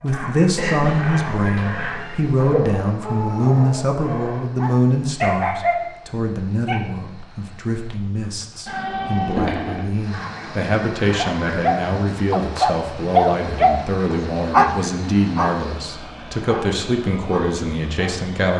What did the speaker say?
With this thought in his brain, he rode down from the luminous upper world of the moon and stars toward the netherworld of drifting mists and black ravine. The habitation that had now revealed itself well-lighted and thoroughly warmed was indeed marvelous. Took up their sleeping quarters in the adjacent galaxy